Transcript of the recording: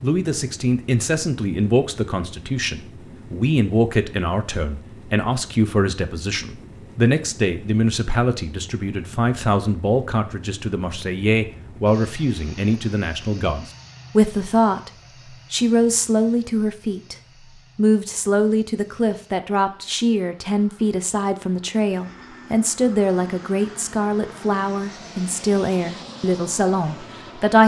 Louis XVI incessantly invokes the Constitution. We invoke it in our turn and ask you for his deposition. The next day, the municipality distributed 5,000 ball cartridges to the Marseillais while refusing any to the National Guards. With the thought, she rose slowly to her feet, moved slowly to the cliff that dropped sheer 10 feet aside from the trail, and stood there like a great scarlet flower in still air. Little salon that I